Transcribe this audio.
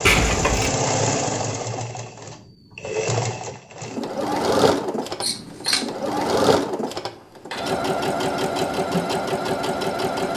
(no speech)